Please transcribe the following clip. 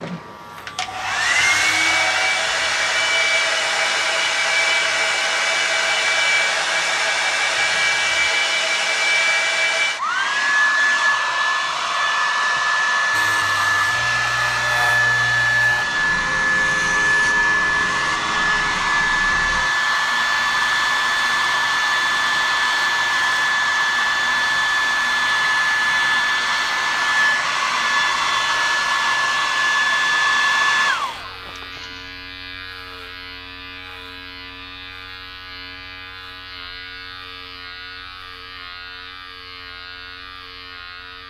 (no speech)